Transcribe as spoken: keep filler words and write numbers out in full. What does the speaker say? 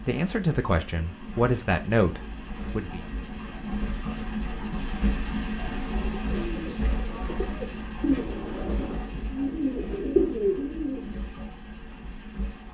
The answer to the question, what is that note, would be